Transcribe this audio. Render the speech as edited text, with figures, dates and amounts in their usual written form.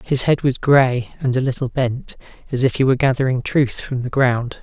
His head was grey and a little bent, as if he were gathering truth from the ground.